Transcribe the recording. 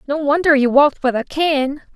No wonder you walked with a cane.